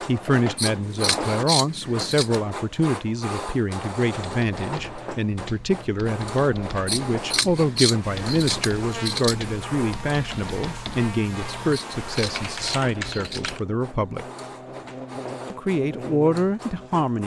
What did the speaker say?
He furnished Mademoiselle Clarence with several opportunities of appearing to great advantage, and in particular at a garden party which, although given by a minister, was regarded as really fashionable, and gained its first success in society circles for the Republic. Create order and harmony